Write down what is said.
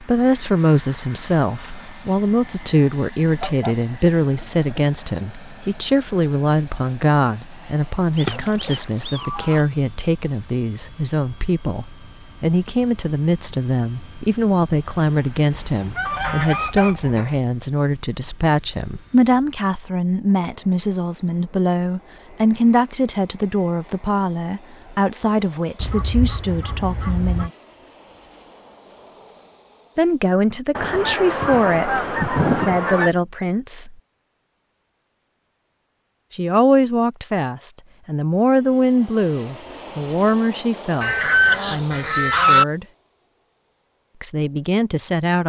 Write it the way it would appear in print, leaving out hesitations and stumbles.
But as for Moses himself, while the multitude were irritated and bitterly set against him, he cheerfully relied upon God and upon his consciousness of the care he had taken of these, his own people. And he came into the midst of them, even while they clamored against him, and had stones in their hands in order to dispatch him. Madame Catherine met Mrs. Osmond below, and conducted her to the door of the parlour, outside of which the two stood talking a minute. "Then go into the country for it," said the little prince. She always walked fast, and the more the wind blew, the warmer she felt, I might be assured. They began to set out